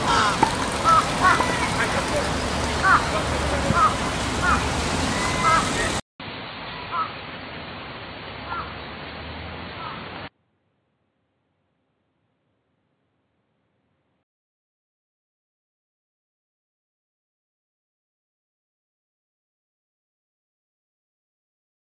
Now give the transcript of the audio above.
(no speech)